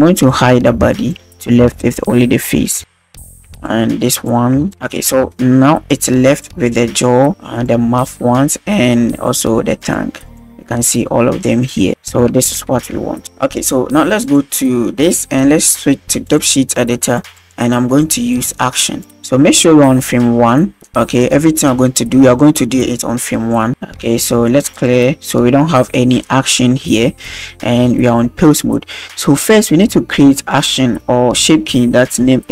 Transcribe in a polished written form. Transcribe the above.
going to hide the body to left with only the face. And this one, okay, so now it's left with the jaw, the mouth ones, and also the tongue. You can see all of them here. So this is what we want. Okay, so now let's go to this and let's switch to Dope Sheet Editor, and I'm going to use action. So make sure you're on frame 1. Okay, everything I'm going to do, you're going to do it on frame 1. Okay, so let's clear so we don't have any action here, and we are on pose mode. So first we need to create action or shape key that's named